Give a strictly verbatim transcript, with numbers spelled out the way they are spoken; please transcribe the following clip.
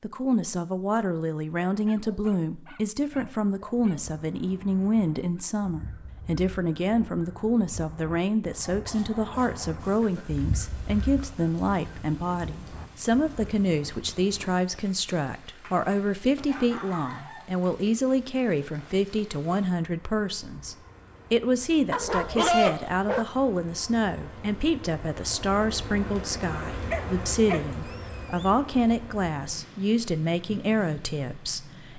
The coolness of a water lily rounding into bloom is different from the coolness of an evening wind in summer, and different again from the coolness of the rain that soaks into the hearts of growing things and gives them life and body. Some of the canoes which these tribes construct are over fifty feet long and will easily carry from fifty to one hundred persons. It was he that stuck his head out of the hole in the snow and peeped up at the star-sprinkled sky, the obsidian, a volcanic glass used in making arrow tips,